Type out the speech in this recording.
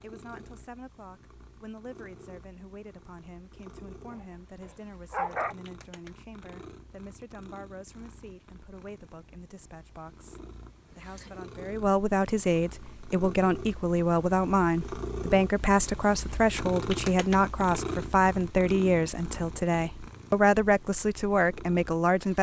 It was not until 7 o'clock, when the liveried servant who waited upon him came to inform him that his dinner was served in an adjoining chamber, that Mr. Dunbar rose from his seat and put away the book in the dispatch box. "The house got on very well without his aid. It will get on equally well without mine." The banker passed across the threshold which he had not crossed for 35 years until today. "Go rather recklessly to work, and make a large investment